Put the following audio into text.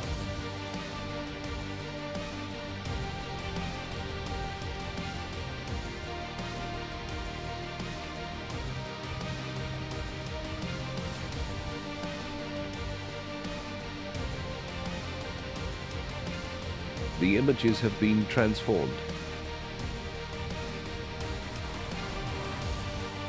The images have been transformed.